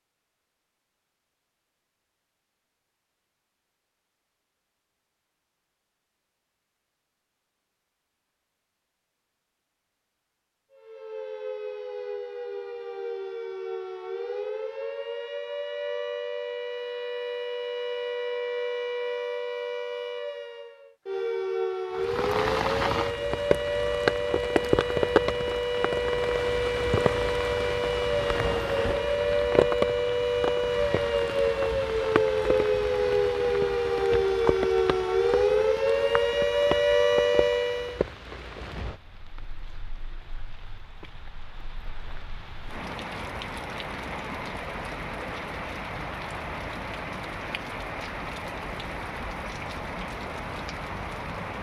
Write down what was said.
(no speech)